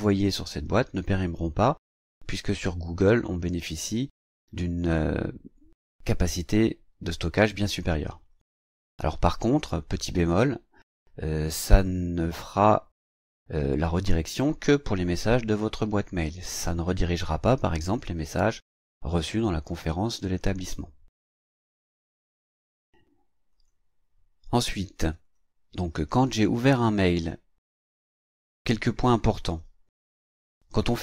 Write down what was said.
envoyés sur cette boîte ne périmeront pas, puisque sur Google, on bénéficie d'une capacité de stockage bien supérieure. Alors par contre, petit bémol, ça ne fera la redirection que pour les messages de votre boîte mail. Ça ne redirigera pas, par exemple, les messages reçus dans la conférence de l'établissement. Ensuite, donc quand j'ai ouvert un mail, quelques points importants. Quand on fait